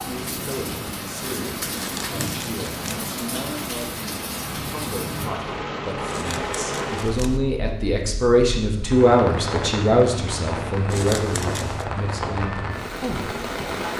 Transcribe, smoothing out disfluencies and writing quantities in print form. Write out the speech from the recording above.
It was only at the expiration of 2 hours that she roused herself from her reverie and exclaimed, "Oh,